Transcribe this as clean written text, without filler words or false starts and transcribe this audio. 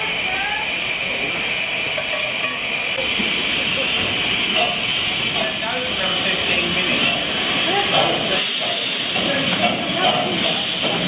(no speech)